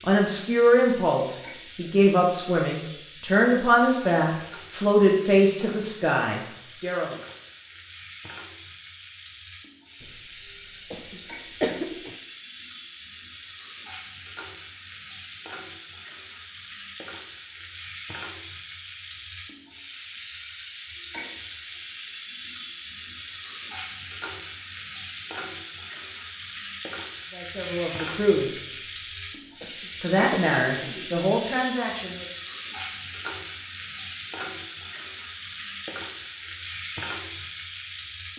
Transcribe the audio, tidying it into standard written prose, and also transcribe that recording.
On obscure impulse, he gave up swimming, turned upon his back, floated face to the sky, derelict. By several of the crew. For that matter, the whole transaction was...